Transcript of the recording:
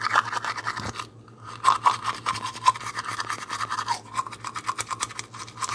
(no speech)